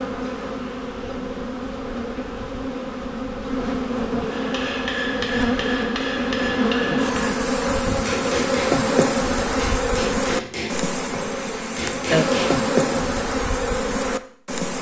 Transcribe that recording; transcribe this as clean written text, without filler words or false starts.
(no speech)